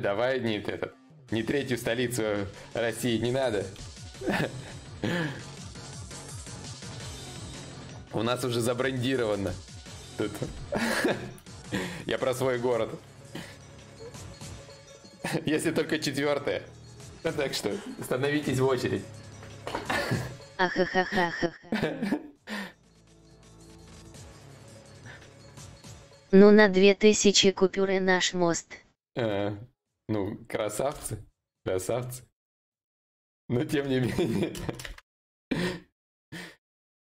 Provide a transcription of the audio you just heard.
Давай не третью столицу России не надо. У нас уже забрендировано. Тут. Я про свой город. Если только 4-е. Так что становитесь в очередь. Ахахахахах. Ну на 2000 купюры наш мост. Ну, красавцы. Красавцы. Но тем не менее.